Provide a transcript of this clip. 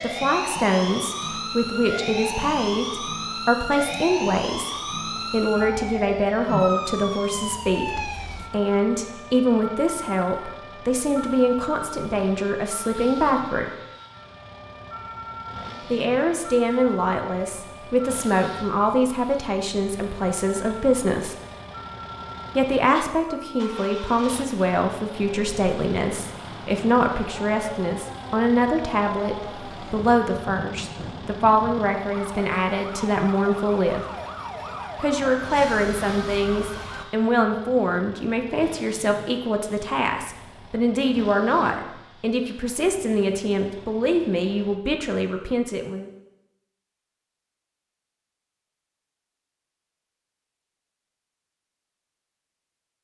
The flagstones with which it is paved are placed endways in order to give a better hold to the horse's feet, and even with this help, they seem to be in constant danger of slipping backward. The air is dim and lightless with the smoke from all these habitations and places of business. Yet the aspect of Keighley promises well for future stateliness, if not picturesqueness. On another tablet, below the first, the following record has been added to that mournful list. Because you are clever in some things and well informed, you may fancy yourself equal to the task, but indeed you are not. And if you persist in the attempt, believe me, you will bitterly repent it when